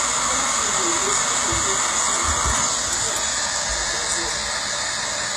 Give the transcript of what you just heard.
(no speech)